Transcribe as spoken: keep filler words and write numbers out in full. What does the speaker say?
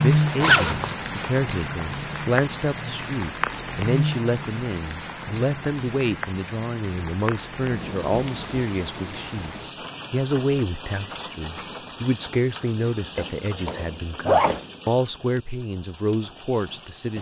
Miss Agnes, the caretaker, glanced up the street, and then she let them in, and left them to wait in the drawing-room amongst furniture all mysterious with sheets. He has a way with tapestry. You would scarcely notice that the edges had been cut. Small square panes of rose quartz to sit